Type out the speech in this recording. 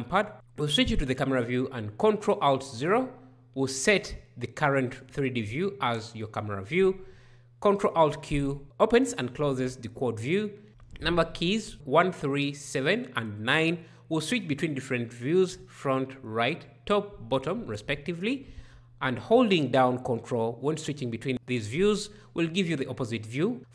pad. We'll switch it to the camera view and Ctrl-Alt-0 will set the current 3D view as your camera view. Ctrl-Alt-Q opens and closes the quad view. Number keys 1, 3, 7 and 9 will switch between different views, front, right, top, bottom respectively. And holding down Ctrl when switching between these views will give you the opposite view.